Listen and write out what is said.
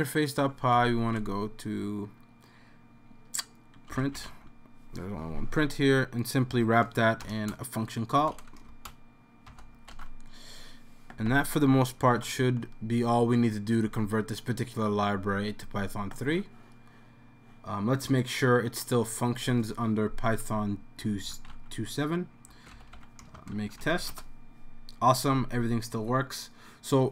interface.py, we want to go to print. There's only one print here, and simply wrap that in a function call. And that, for the most part, should be all we need to do to convert this particular library to Python 3. Let's make sure it still functions under Python 2.7. Make test. Awesome, everything still works. So